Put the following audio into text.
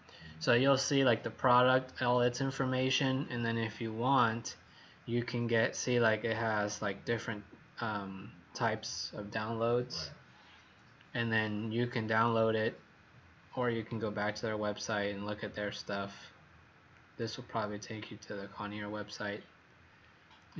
So you'll see like the product, all its information, and then if you want, you can see like it has like different types of downloads, and then you can download it, or you can go back to their website and look at their stuff. This will probably take you to the Conair website.